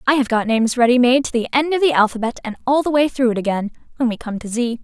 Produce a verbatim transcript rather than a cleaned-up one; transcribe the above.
I have got names ready-made to the end of the alphabet and all the way through it again when we come to Z.